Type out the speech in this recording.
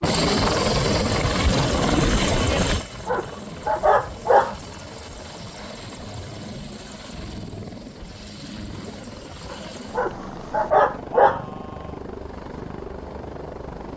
(no speech)